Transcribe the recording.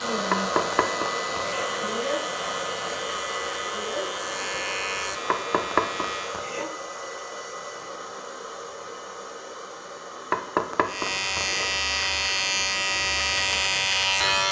Here, here, here.